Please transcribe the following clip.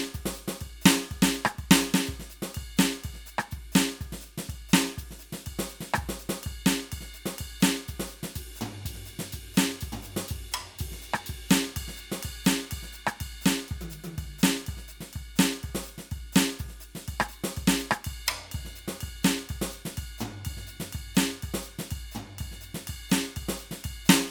(no speech)